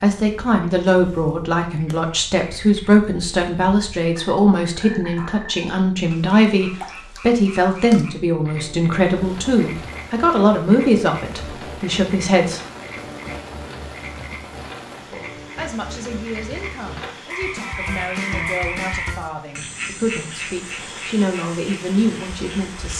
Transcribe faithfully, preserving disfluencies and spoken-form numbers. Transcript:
As they climbed the low, broad, lichen-blotched steps whose broken stone balustrades were almost hidden in clutching, untrimmed ivy, Betty felt them to be almost incredible too. I got a lot of movies of it. He shook his head. As much as a year's income. And you talk of marrying a girl without a farthing. She couldn't speak. She no longer even knew what she had meant to say.